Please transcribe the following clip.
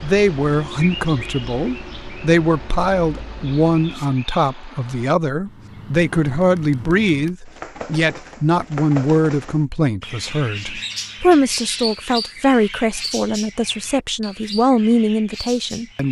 They were uncomfortable. They were piled one on top of the other. They could hardly breathe, yet not one word of complaint was heard. Poor Mr. Stork felt very crestfallen at this reception of his well-meaning invitation.